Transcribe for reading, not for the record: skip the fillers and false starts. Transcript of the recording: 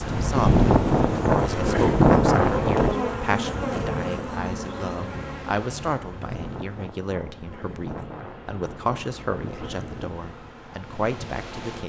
Sobbing, her voice was spoken suddenly, passionately dying, eyes aglow. I was startled by an irregularity in her breathing, and with cautious hurry I shut the door, and quite back to the